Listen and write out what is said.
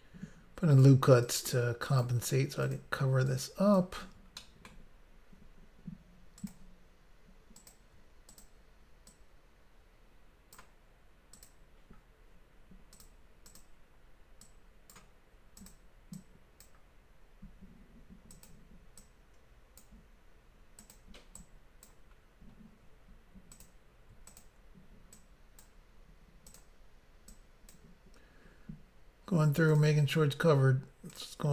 Put in loop cuts to compensate so I can cover this up. Going through, making sure it's covered. Let's go